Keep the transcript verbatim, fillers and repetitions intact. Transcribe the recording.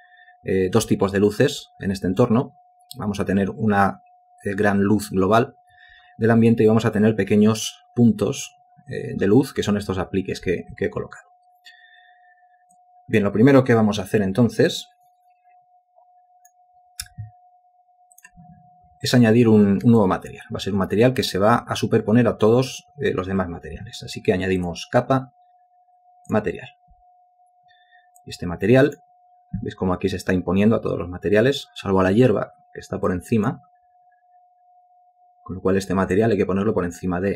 eh, dos tipos de luces en este entorno. Vamos a tener una eh, gran luz global del ambiente y vamos a tener pequeños puntos eh, de luz, que son estos apliques que, que he colocado. Bien, lo primero que vamos a hacer entonces es añadir un, un nuevo material. Va a ser un material que se va a superponer a todos eh, los demás materiales. Así que añadimos capa, material. Y este material, veis como aquí se está imponiendo a todos los materiales, salvo a la hierba que está por encima, con lo cual este material hay que ponerlo por encima de